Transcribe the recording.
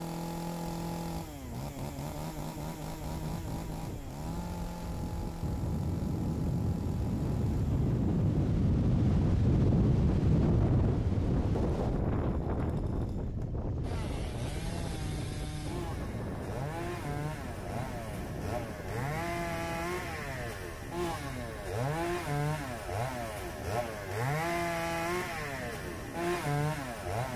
(no speech)